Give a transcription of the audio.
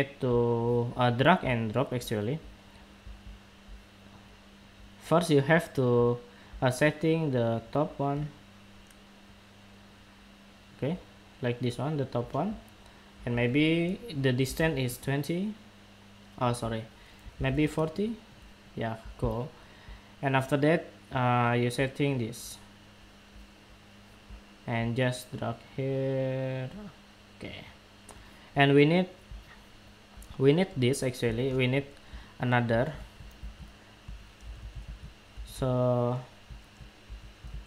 to drag and drop actually. First you have to setting the top one, okay, like this one, the top one, and maybe the distance is 20, oh sorry, maybe 40, yeah, cool. And after that you setting this and just drag here, okay. And we need this actually, we need another, so